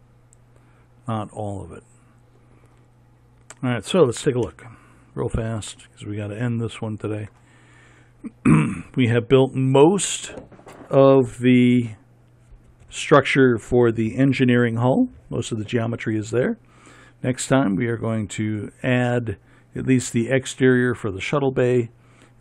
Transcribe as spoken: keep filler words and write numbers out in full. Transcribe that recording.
not all of it. All right, so let's take a look real fast because we got to end this one today. We have built most of the structure for the engineering hull. Most of the geometry is there. Next time we are going to add at least the exterior for the shuttle bay